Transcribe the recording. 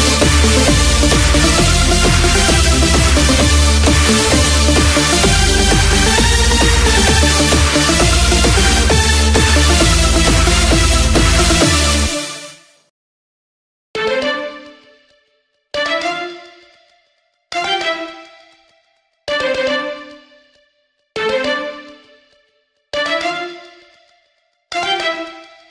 (no speech)